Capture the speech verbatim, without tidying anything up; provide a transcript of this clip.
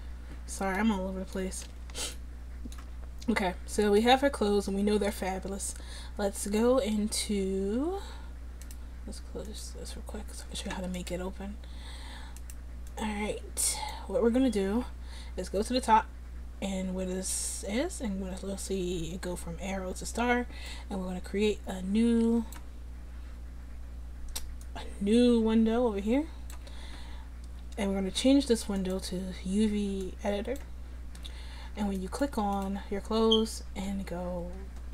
Sorry, I'm all over the place. Okay, so we have our clothes and we know they're fabulous. Let's go into, let's close this real quick so I can show you how to make it open. Alright, what we're going to do is go to the top and where this is, and we're going to see it go from arrow to star, and we're going to create a new a new window over here, and we're going to change this window to U V editor. And when you click on your clothes and go